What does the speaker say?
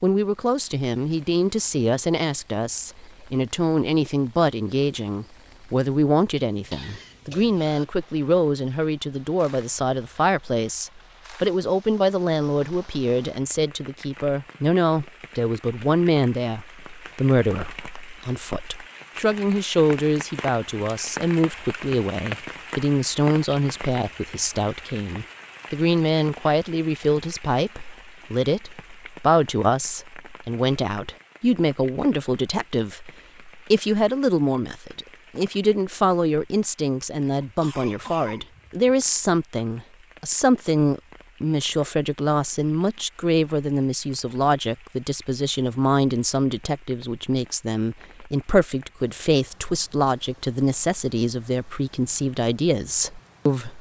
When we were close to him, he deigned to see us and asked us, in a tone anything but engaging, whether we wanted anything. The Green Man quickly rose and hurried to the door by the side of the fireplace, but it was opened by the landlord, who appeared and said to the keeper, "No, there was but one man there, the murderer, on foot." Shrugging his shoulders, he bowed to us and moved quickly away, hitting the stones on his path with his stout cane. The Green Man quietly refilled his pipe, lit it, bowed to us, and went out. "You'd make a wonderful detective if you had a little more method, if you didn't follow your instincts and that bump on your forehead. There is something, Monsieur Frederick Larsan, much graver than the misuse of logic, the disposition of mind in some detectives which makes them, in perfect good faith, twist logic to the necessities of their preconceived ideas.